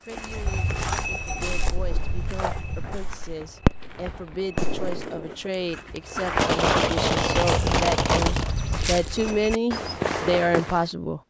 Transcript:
Can you argue for their voice to become apprentices and forbid the choice of a trade except on one condition so that too many they are impossible?